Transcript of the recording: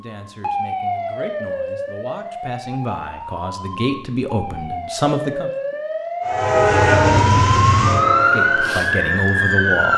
Dancers making a great noise, the watch passing by caused the gate to be opened, and some of the company by getting over the wall.